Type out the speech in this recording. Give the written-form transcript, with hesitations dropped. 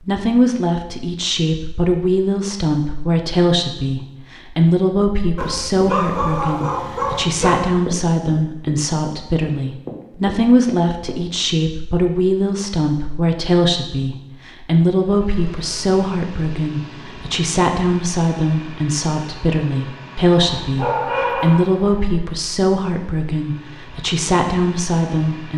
Nothing was left to eat sheep but a wee little stump where a tail should be, and Little Bo Peep was so heartbroken that she sat down beside them and sobbed bitterly. Nothing was left to eat sheep but a wee little stump where a tail should be, and Little Bo Peep was so heartbroken that she sat down beside them and sobbed bitterly. Tail should be, and Little Bo Peep was so heartbroken that she sat down beside them and